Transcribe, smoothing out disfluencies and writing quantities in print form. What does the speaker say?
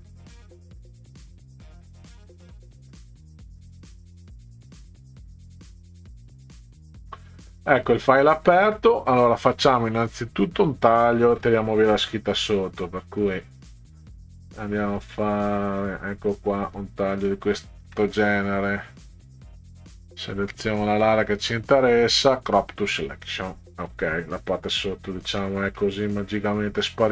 Ecco il file aperto. Allora facciamo innanzitutto un taglio, tiriamo via la scritta sotto, per cui andiamo a fare, ecco qua, un taglio di questo genere. Selezioniamo l'area che ci interessa, crop to selection. Ok, la parte sotto diciamo è così magicamente sparita.